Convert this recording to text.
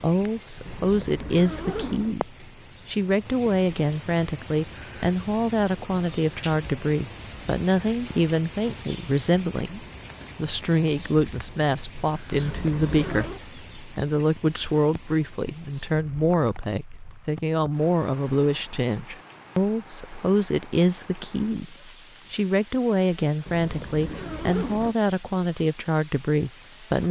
Oh, suppose it is the key! She raked away again frantically, and hauled out a quantity of charred debris, but nothing even faintly resembling the stringy, glutinous mass plopped into the beaker, and the liquid swirled briefly and turned more opaque, taking on more of a bluish tinge. Oh, suppose it is the key! She raked away again frantically, and hauled out a quantity of charred debris, but